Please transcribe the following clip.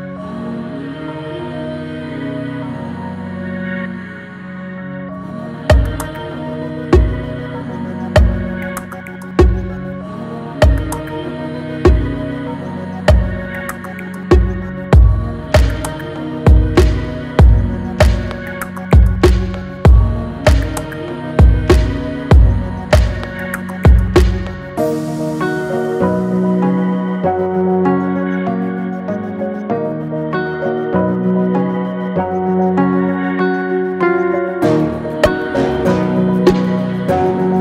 (no speech)